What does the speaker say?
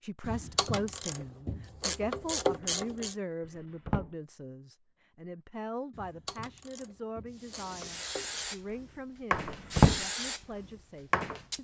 She pressed close to him, forgetful of her new reserves and repugnances, and impelled by the passionate, absorbing desire to wring from him a definite pledge of safety.